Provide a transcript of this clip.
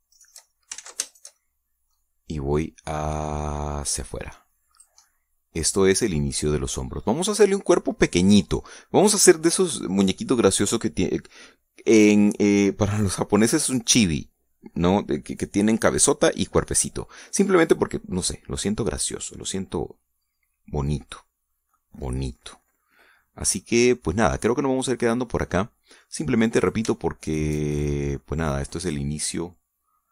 y voy hacia afuera. Esto es el inicio de los hombros. Vamos a hacerle un cuerpo pequeñito. Vamos a hacer de esos muñequitos graciosos que tiene. Para los japoneses es un chibi, ¿no? Que tienen cabezota y cuerpecito. Simplemente porque, no sé, lo siento gracioso, lo siento bonito. Bonito. Así que, pues nada, creo que nos vamos a ir quedando por acá. Simplemente repito porque, pues nada, esto es el inicio